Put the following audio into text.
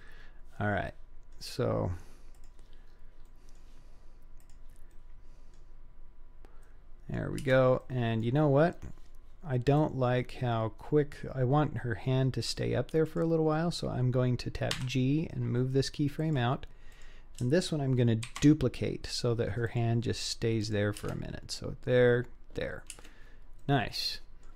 All right, so there we go. And you know what? I don't like how quick, I want her hand to stay up there for a little while, so I'm going to tap G and move this keyframe out. And this one I'm going to duplicate so that her hand just stays there for a minute. So there. Nice.